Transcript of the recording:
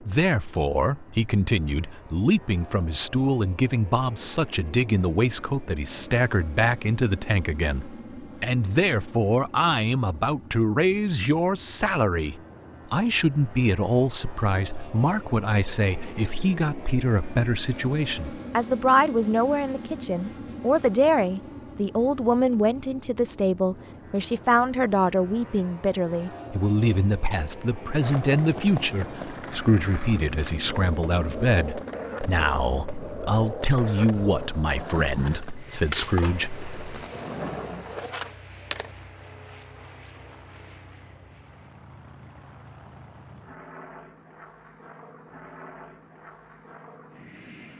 "Therefore," he continued, leaping from his stool and giving Bob such a dig in the waistcoat that he staggered back into the tank again, "and therefore I am about to raise your salary." I shouldn't be at all surprised, mark what I say, if he got Peter a better situation. As the bride was nowhere in the kitchen or the dairy, the old woman went into the stable, where she found her daughter weeping bitterly. "He will live in the past, the present, and the future," Scrooge repeated as he scrambled out of bed. "Now, I'll tell you what, my friend," said Scrooge.